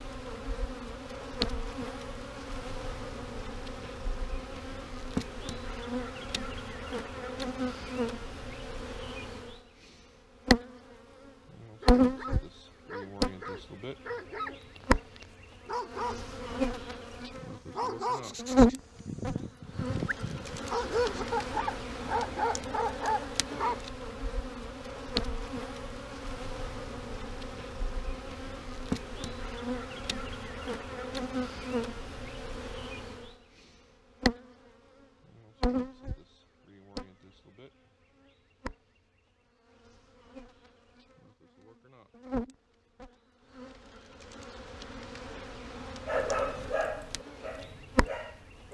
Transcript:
Reorient this a little bit.